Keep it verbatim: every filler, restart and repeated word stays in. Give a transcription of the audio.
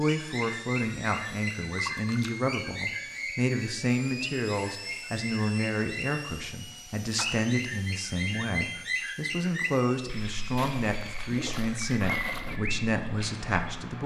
The toy for a floating out anchor was an India rubber ball, made of the same materials as an ordinary air cushion, and distended in the same way. This was enclosed in a strong net of three-strand sinet, which net was attached to the board.